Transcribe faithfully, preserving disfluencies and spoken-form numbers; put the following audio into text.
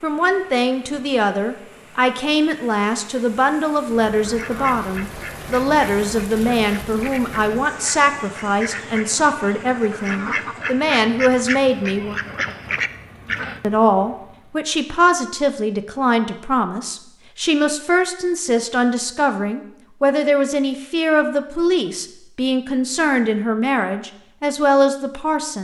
From one thing to the other, I came at last to the bundle of letters at the bottom, the letters of the man for whom I once sacrificed and suffered everything, the man who has made me at all, which she positively declined to promise. She must first insist on discovering whether there was any fear of the police being concerned in her marriage, as well as the parson.